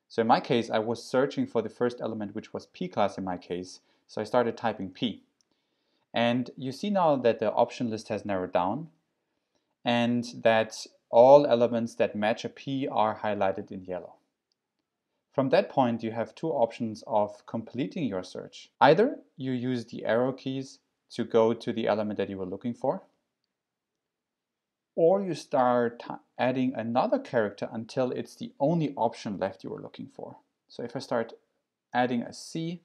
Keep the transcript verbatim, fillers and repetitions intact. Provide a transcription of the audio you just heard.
So in my case, I was searching for the first element, which was P-class in my case. So I started typing P. And you see now that the option list has narrowed down and that all elements that match a P are highlighted in yellow. From that point, you have two options of completing your search. Either you use the arrow keys to go to the element that you were looking for, or you start adding another character until it's the only option left you were looking for. So if I start adding a C,